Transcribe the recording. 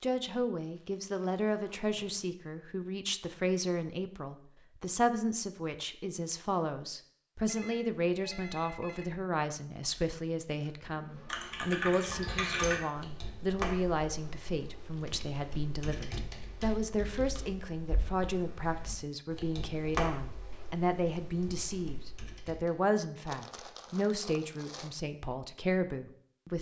Judge Howay gives the letter of a treasure seeker who reached the Fraser in April, the substance of which is as follows. Presently the raiders went off over the horizon as swiftly as they had come, and the gold seekers drove on, little realizing the fate from which they had been delivered. That was their first inkling that fraudulent practices were being carried on, and that they had been deceived, that there was, in fact, no stage route from St. Paul to Cariboo. With